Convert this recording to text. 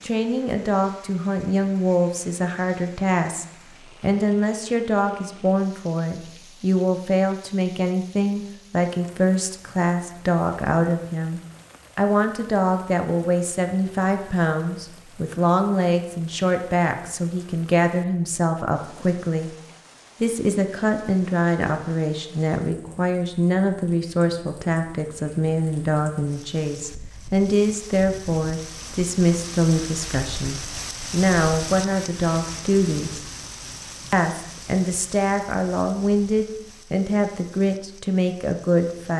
Training a dog to hunt young wolves is a harder task, and unless your dog is born for it, you will fail to make anything like a first-class dog out of him. I want a dog that will weigh 75 pounds, with long legs and short back so he can gather himself up quickly. This is a cut-and-dried operation that requires none of the resourceful tactics of man and dog in the chase, and is, therefore, dismissed from the discussion. Now, what are the dog's duties? Fast and the stag are long-winded and have the grit to make a good fight.